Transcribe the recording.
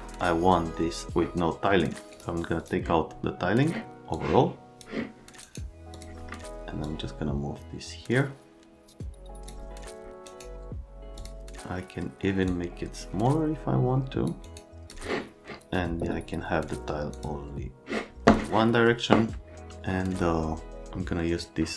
I want this with no tiling. So I'm gonna take out the tiling overall. And I'm just gonna move this here. I can even make it smaller if I want to. And I can have the tile only one direction. And I'm gonna use this